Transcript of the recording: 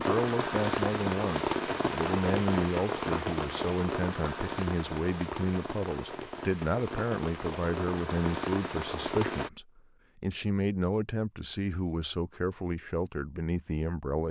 Burl looked back more than once. The little man in the ulster, who was so intent on picking his way between the puddles, did not apparently provide her with any food for suspicions, and she made no attempt to see who was so carefully sheltered beneath the umbrella